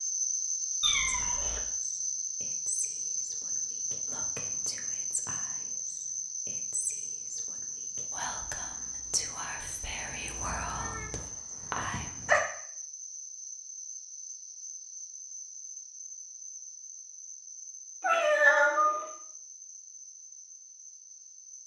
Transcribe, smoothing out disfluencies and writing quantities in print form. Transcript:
It sees what we can look into its eyes. It sees what we can. Welcome to our fairy world.